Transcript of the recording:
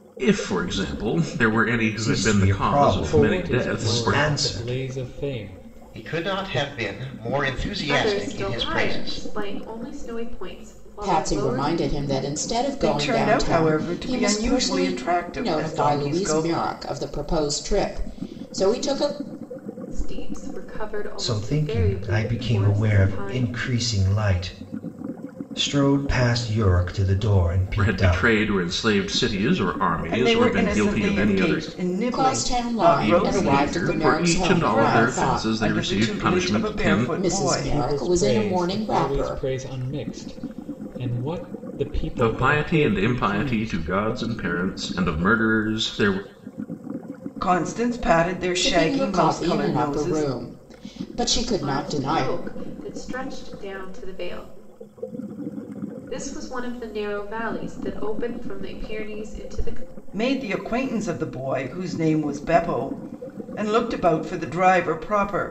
If, for example, there were any who had been the cause of many deaths, perhaps. He could not have been more enthusiastic in his praises. Only snowy points. Patsy reminded him that instead of going downtown, he must personally notify Louise Merrick of the proposed trip. So he took a... So thinking, I became aware of increasing light. Strode past Yorick to the door and peeked out. Had betrayed or enslaved cities or armies or been guilty of any other crosstown line and arrived at the Merrick's home. For each and all of their offenses they received punishment of 10. Mrs. Merrick was in a mourning wrapper. And what the people of piety and impiety to gods and parents, and of murderers there were... Constance patted their shaggy mouse-colored noses. But she could not deny it. That stretched down to the vale. This was one of the narrow valleys that opened from the Pyrenees into the... Made the acquaintance of the boy, whose name was Beppo, and looked about for the driver proper.